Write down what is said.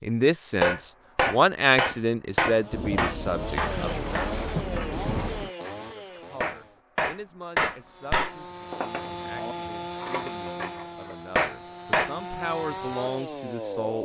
In this sense, one accident is said to be the subject of another, inasmuch as substances accidents of another. For some powers belong to the soul